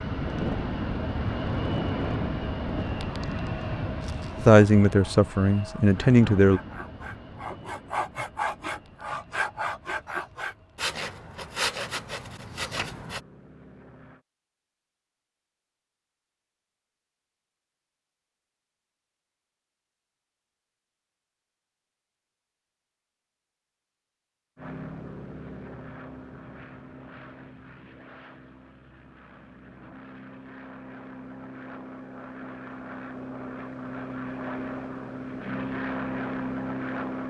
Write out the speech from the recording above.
Sympathizing with their sufferings and attending to their